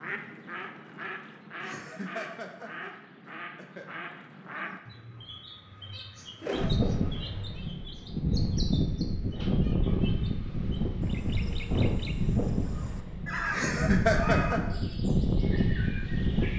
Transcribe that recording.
(no speech)